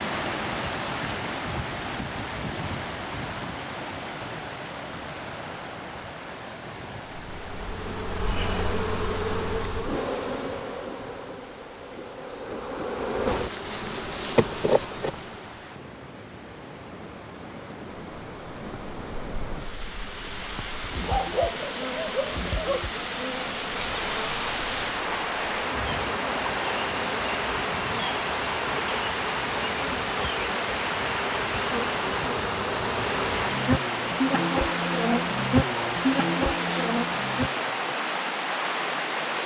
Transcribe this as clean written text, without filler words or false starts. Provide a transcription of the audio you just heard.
(no speech)